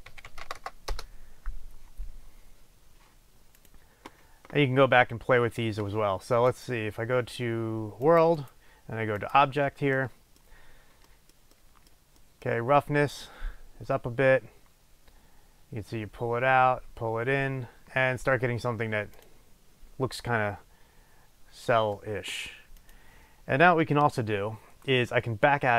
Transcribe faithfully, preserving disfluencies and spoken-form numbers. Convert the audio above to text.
And you can go back and play with these as well. So let's see, if I go to world and I go to object here, okay, roughness is up a bit. You can see you pull it out, pull it in, and start getting something that looks kind of cell-ish. And now what we can also do is I can back out